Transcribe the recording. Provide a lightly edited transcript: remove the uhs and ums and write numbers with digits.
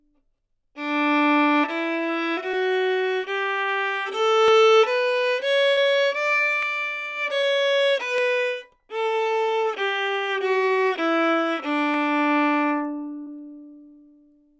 (no speech)